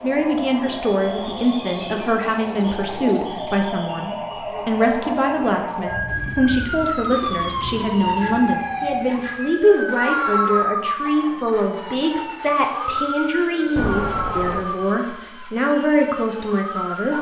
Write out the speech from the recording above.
Mary began her story with the incident of her having been pursued by someone and rescued by the blacksmith, whom she told her listeners she had known in London. He had been sleeping right under a tree full of big, fat tangerines, the other bore, now very close to my father.